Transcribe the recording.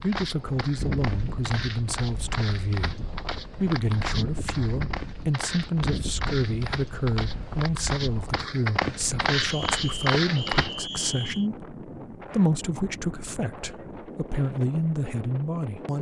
New difficulties alone presented themselves to our view. We were getting short of fuel, and symptoms of scurvy had occurred among several of the crew. Several shots were fired in quick succession, the most of which took effect, apparently in the head and body.